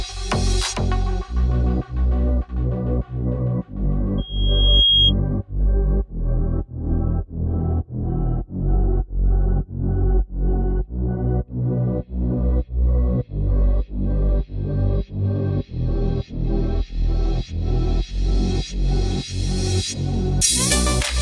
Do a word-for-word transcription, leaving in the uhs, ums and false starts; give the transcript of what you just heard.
(no speech)